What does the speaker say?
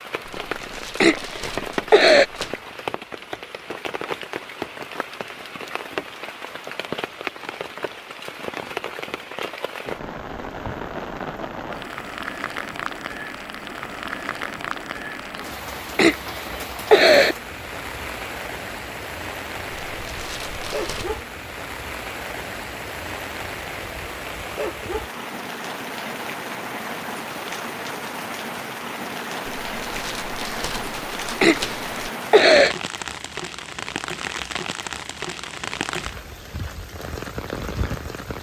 (no speech)